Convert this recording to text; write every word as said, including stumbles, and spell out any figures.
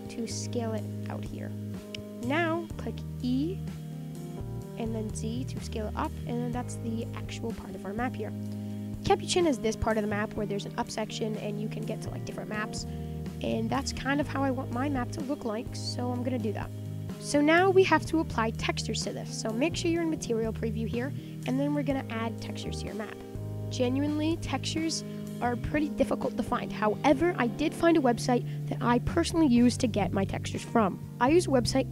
to scale it out here. Now click E and then Z to scale it up, and then that's the actual part of our map here. Capuchin is this part of the map where there's an up section and you can get to like different maps, and that's kind of how I want my map to look like, so I'm gonna do that. So now we have to apply textures to this, so make sure you're in material preview here, and then we're gonna add textures to your map. Genuinely, textures are pretty difficult to find. However, I did find a website that I personally use to get my textures from. I use a website